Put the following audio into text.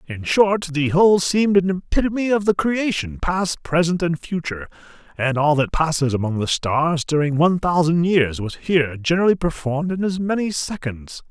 In short, the whole seemed an epitome of the creation, past, present, and future, and all that passes among the stars during 1,000 years was here generally performed in as many seconds.